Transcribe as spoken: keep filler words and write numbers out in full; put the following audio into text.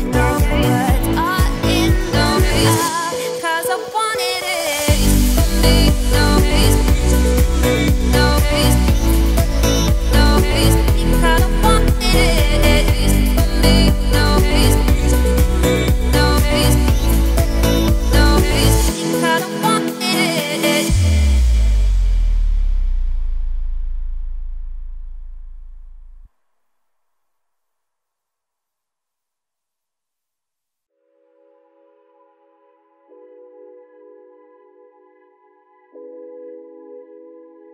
(no speech)